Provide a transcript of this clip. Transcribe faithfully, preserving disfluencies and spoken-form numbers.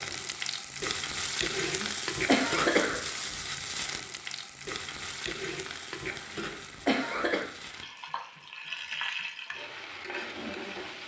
(no speech)